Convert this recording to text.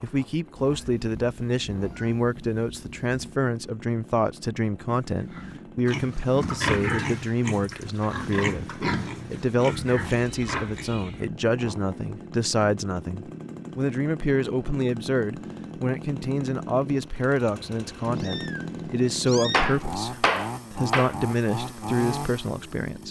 If we keep closely to the definition that dream work denotes the transference of dream thoughts to dream content, we are compelled to say that the dream work is not creative. It develops no fancies of its own. It judges nothing, decides nothing. When the dream appears openly absurd, when it contains an obvious paradox in its content, it is so of purpose, has not diminished through this personal experience.